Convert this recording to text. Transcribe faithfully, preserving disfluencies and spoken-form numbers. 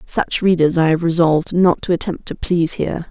Such readers I have resolved not to attempt to please here.